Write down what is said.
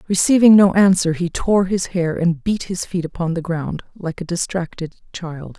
Receiving no answer, he tore his hair and beat his feet upon the ground like a distracted child.